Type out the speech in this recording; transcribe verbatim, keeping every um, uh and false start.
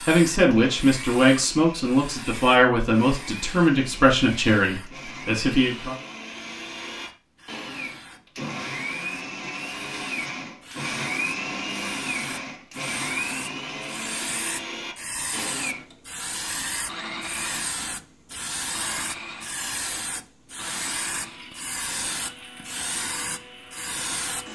Having said which, Mister Wegg smokes and looks at the fire with a most determined expression of charity, as if he had...